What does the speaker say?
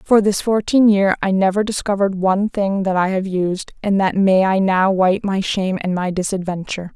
For this 14 year, I never discovered one thing that I have used, and that may I now wipe my shame and my disadventure.